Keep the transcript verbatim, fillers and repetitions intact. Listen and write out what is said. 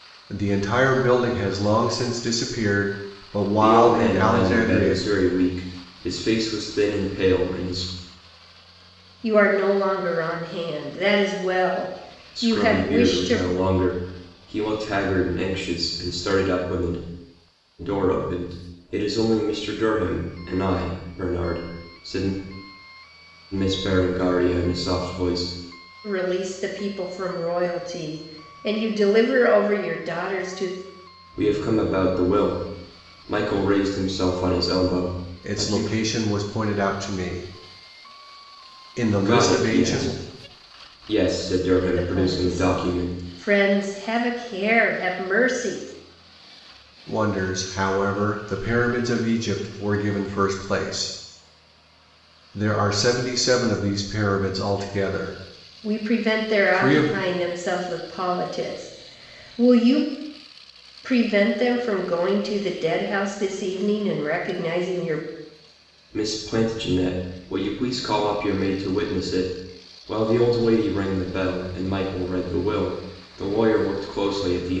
The entire building has long since disappeared, but while in Alexandria was very weak. His face was thin and pale, and his... You are no longer on hand. That is well. You have wished to... No longer. He looked haggard and anxious, and started up when the door opened. It is only Mister Durham and I, Bernard, said Miss Berengaria in a soft voice. Release the people from royalty, and you deliver over your daughters to... We have come about the will. Michael raised himself on his elbow. Its location was pointed out to me. In the list of ancient... Yes, said Durham, producing the document. Friends, have a care, have mercy. Wonders, however, the pyramids of Egypt were given first place. There are seventy-seven of these pyramids altogether. We prevent their occupying themselves with politics. Will you prevent them from going to the dead house this evening and recognizing your... Miss Plantagenet, will you please call up your maid to witness it? While the old lady rang the bell and Michael read the will, the lawyer looked closely at the